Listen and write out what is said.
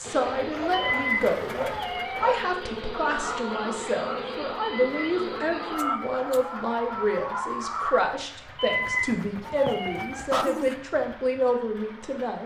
Side and let me go. I have to plaster myself, for I believe every one of my ribs is crushed thanks to the enemies that have been trampling over me tonight.